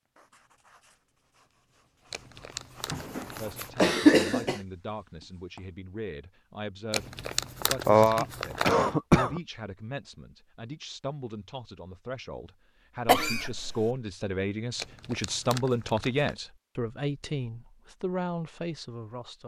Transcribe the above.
First attack was enlightening the darkness in which he had been reared, I observed. But each had a commencement, and each stumbled and tottered on the threshold. Had our teachers scorned instead of aiding us, we should stumble and totter yet. Of 18, with the round face of a Rostov.